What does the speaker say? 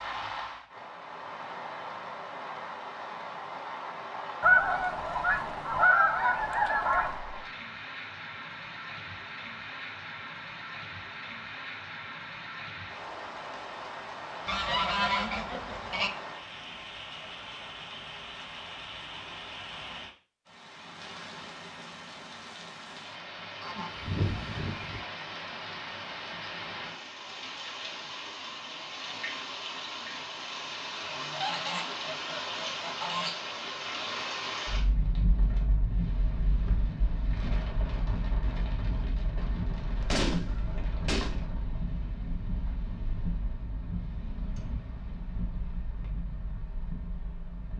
(no speech)